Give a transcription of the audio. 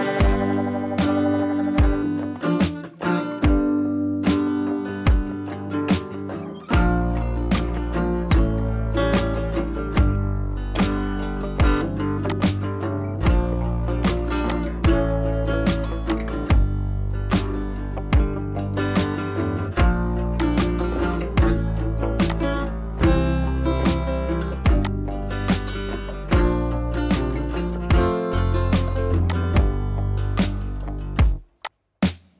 (no speech)